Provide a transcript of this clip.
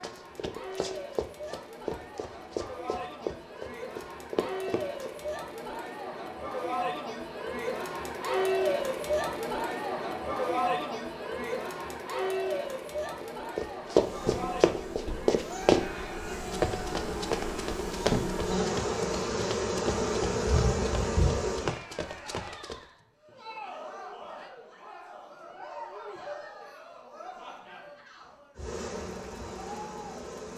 (no speech)